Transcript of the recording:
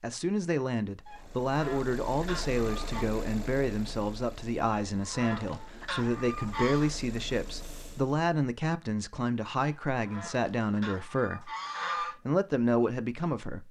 As soon as they landed, the lad ordered all the sailors to go and bury themselves up to the eyes in a sandhill, so that they could barely see the ships. The lad and the captains climbed a high crag and sat down under a fir, and let them know what had become of her.